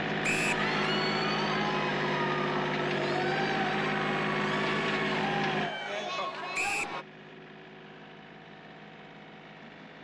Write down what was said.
(no speech)